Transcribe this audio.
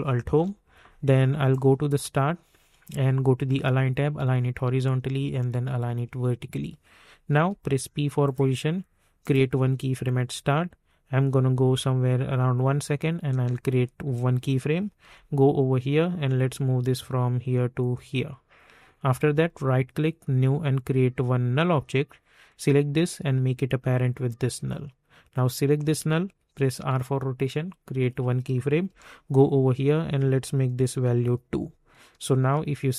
Alt Home. Then I'll go to the start and go to the align tab, align it horizontally and then align it vertically. Now press P for position, create one keyframe at start. I'm gonna go somewhere around 1 second and I'll create one keyframe. Go over here and let's move this from here to here. After that, right click, new, and create one null object. Select this and make it apparent with this null. Now select this null, press R for rotation, create one keyframe, go over here and let's make this value 2. So now if you